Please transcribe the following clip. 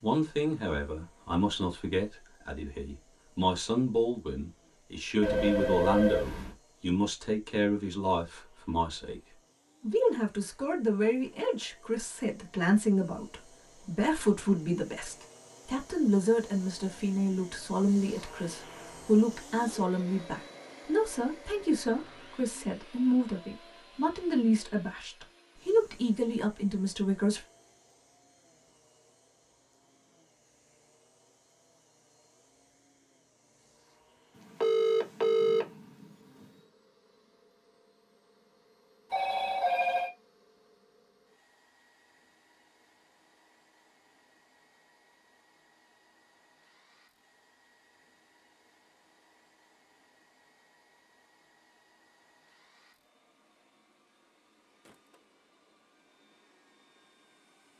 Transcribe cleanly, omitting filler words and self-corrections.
"One thing, however, I must not forget," added he. "My son Baldwin is sure to be with Orlando. You must take care of his life for my sake." "We'll have to skirt the very edge," Chris said, glancing about. "Barefoot would be the best." Captain Blizzard and Mr. Finney looked solemnly at Chris, who looked as solemnly back. "No, sir, thank you, sir," Chris said and moved away, not in the least abashed. He looked eagerly up into Mr. Vickers' face.